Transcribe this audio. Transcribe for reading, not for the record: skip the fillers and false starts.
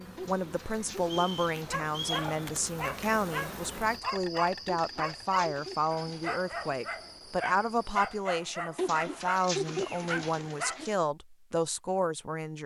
One of the principal lumbering towns in Mendocino County was practically wiped out by fire following the earthquake. But out of a population of 5,000, only one was killed, though scores were injured.